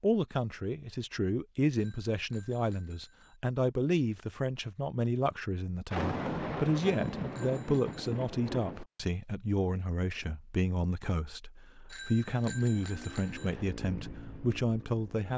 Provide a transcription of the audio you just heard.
All the country, it is true, is in possession of the islanders, and I believe the French have not many luxuries in the town, but as yet their bullocks are not eat up at Your and Horosha, being on the coast, for you cannot move if the French make the attempt, which I am told they have